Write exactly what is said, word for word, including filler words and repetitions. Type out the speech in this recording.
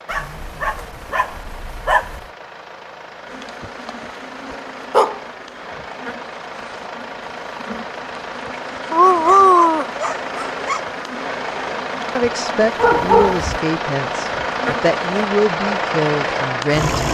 I expect you will escape hence, but that you will be killed and rent